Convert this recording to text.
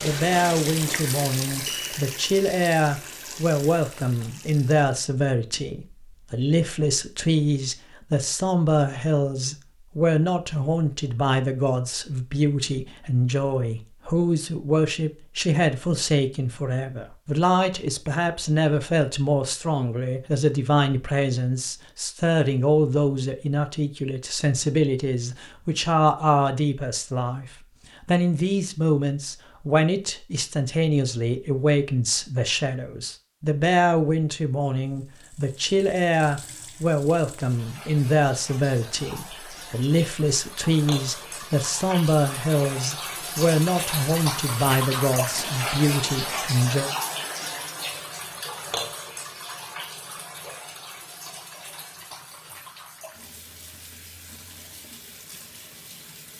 A bare winter morning, the chill air were welcome in their severity. The leafless trees, the sombre hills, were not haunted by the gods of beauty and joy, whose worship she had forsaken forever. The light is perhaps never felt more strongly as a divine presence, stirring all those inarticulate sensibilities which are our deepest life, than in these moments when it instantaneously awakens the shadows. The bare wintry morning, the chill air were welcome in their severity. The leafless trees, the sombre hills, were not haunted by the gods of beauty and joy.